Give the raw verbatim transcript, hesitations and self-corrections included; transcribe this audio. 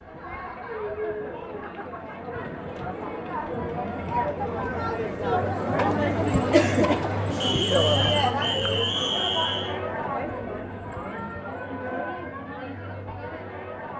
(no speech)